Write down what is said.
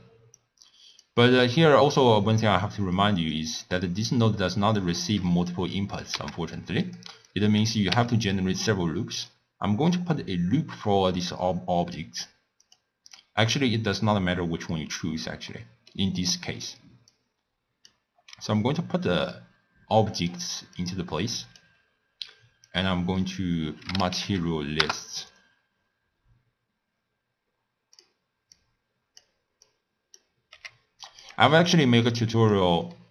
But here also one thing I have to remind you is that this node does not receive multiple inputs, unfortunately. It means you have to generate several loops. I'm going to put a loop for this object. Actually, it does not matter which one you choose, actually, in this case. So I'm going to put the objects into the place, and I'm going to material list. I've actually made a tutorial